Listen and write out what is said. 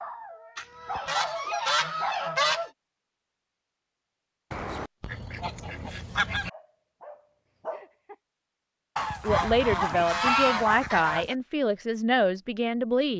What later developed into a black eye, and Felix's nose began to bleed.